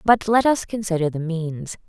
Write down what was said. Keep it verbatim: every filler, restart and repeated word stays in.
But let us consider the means.